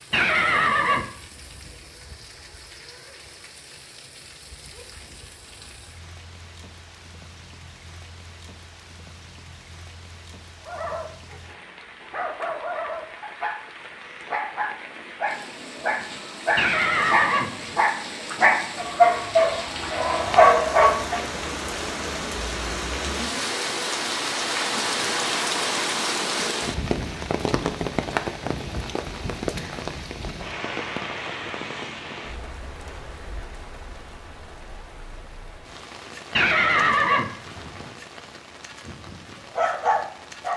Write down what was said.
(no speech)